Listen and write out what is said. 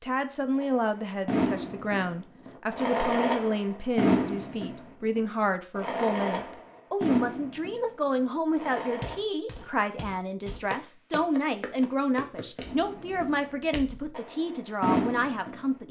Tad suddenly allowed the head to touch the ground, after the pony had lain pinned at his feet, breathing hard for a full minute. "Oh, you mustn't dream of going home without your tea," cried Anne in distress. "So nice and grown-uppish. No fear of my forgetting to put the tea to draw when I have company."